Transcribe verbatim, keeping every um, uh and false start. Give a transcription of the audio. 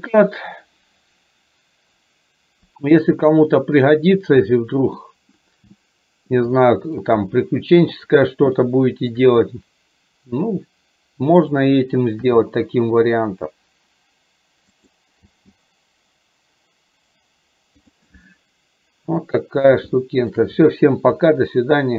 Кат. Если кому-то пригодится, если вдруг, не знаю, там приключенческое что-то будете делать, ну, можно и этим сделать, таким вариантом. Вот такая штукенция. Все, всем пока, до свидания.